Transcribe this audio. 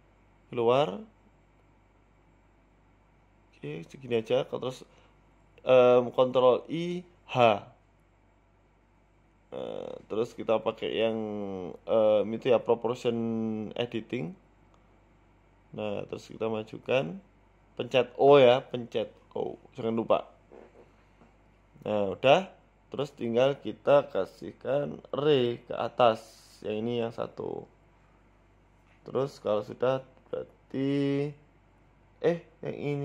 keluar. Oke, segini aja. Terus Ctrl I H. Terus kita pakai yang itu ya, proportion editing. Nah, terus kita majukan, pencet O ya, pencet O, jangan lupa. Nah, udah. Terus tinggal kita kasihkan ray ke atas, yang ini yang satu. Terus kalau sudah berarti yang ini